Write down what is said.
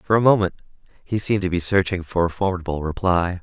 For a moment, he seemed to be searching for a formidable reply.